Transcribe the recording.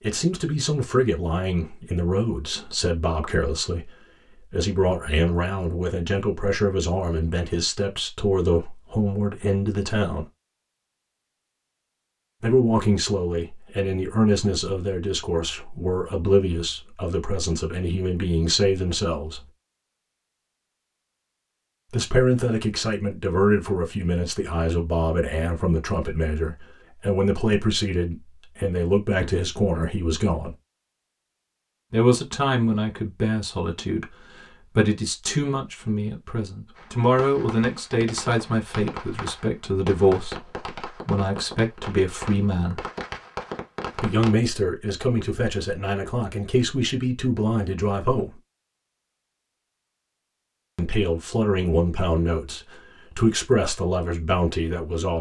"It seems to be some frigate lying in the roads," said Bob carelessly, as he brought Anne round with a gentle pressure of his arm and bent his steps toward the homeward end of the town. They were walking slowly, and in the earnestness of their discourse were oblivious of the presence of any human being save themselves. This parenthetic excitement diverted for a few minutes the eyes of Bob and Anne from the trumpet major, and when the play proceeded and they looked back to his corner, he was gone. "There was a time when I could bear solitude, but it is too much for me at present. Tomorrow or the next day decides my fate with respect to the divorce, when I expect to be a free man." "The young maester is coming to fetch us at 9 o'clock in case we should be too blind to drive home," and paled fluttering £1 notes to express the lover's bounty that was all